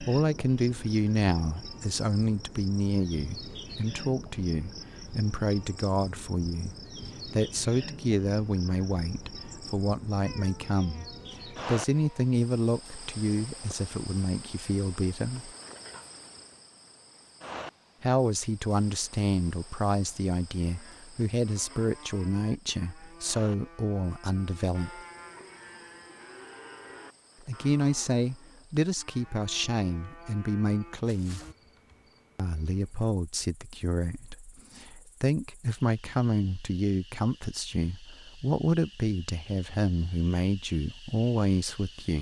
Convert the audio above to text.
All I can do for you now is only to be near you and talk to you and pray to God for you, that so together we may wait for what light may come. Does anything ever look to you as if it would make you feel better? How was he to understand or prize the idea who had his spiritual nature so all undeveloped? Again I say, let us keep our shame and be made clean. Ah, Leopold, said the curate, think if my coming to you comforts you, what would it be to have him who made you always with you?